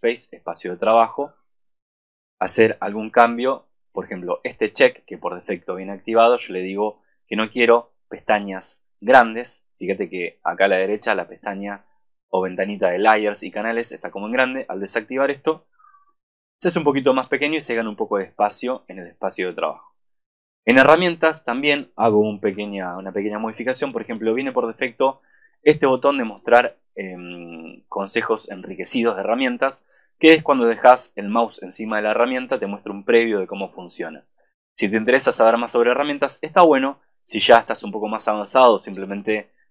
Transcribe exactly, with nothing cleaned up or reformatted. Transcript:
workspace, espacio de trabajo, hacer algún cambio. Por ejemplo, este check que por defecto viene activado, yo le digo que no quiero pestañas grandes. Fíjate que acá a la derecha la pestaña o ventanita de layers y canales está como en grande. Al desactivar esto, se hace un poquito más pequeño y se gana un poco de espacio en el espacio de trabajo. En herramientas también hago un pequeña, una pequeña modificación. Por ejemplo, viene por defecto este botón de mostrar eh, consejos enriquecidos de herramientas, que es cuando dejas el mouse encima de la herramienta, te muestra un previo de cómo funciona. Si te interesa saber más sobre herramientas, está bueno. Si ya estás un poco más avanzado, simplemente